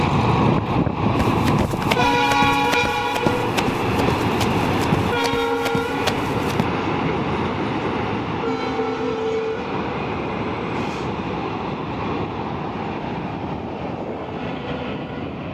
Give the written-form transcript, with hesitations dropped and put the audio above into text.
(no speech)